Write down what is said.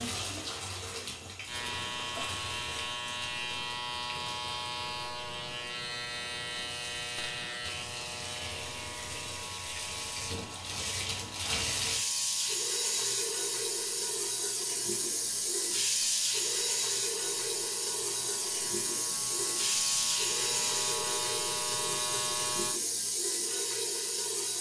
(no speech)